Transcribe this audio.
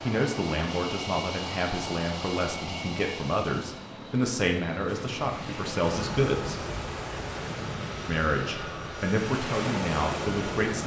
He knows the landlord does not let him have his land for less than he can get from others, in the same manner as the shopkeeper sells his goods. Marriage, I never tell you now, but with great